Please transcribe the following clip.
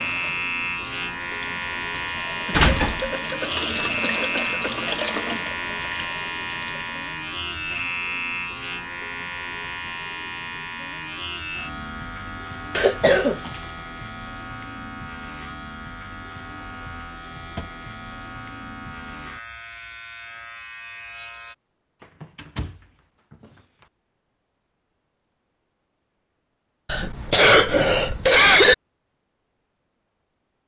(no speech)